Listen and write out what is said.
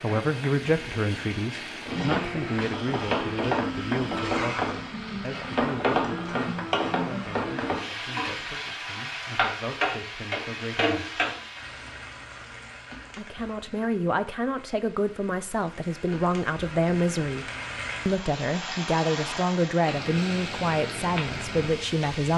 However, he rejected her entreaties, not thinking it agreeable to religion to yield so readily, as to do what would and had vouchsafed him so great a life. I cannot marry you. I cannot take a good for myself that has been wrung out of their misery. He looked at her. He gathered a stronger dread of the new, quiet sadness with which she met his own.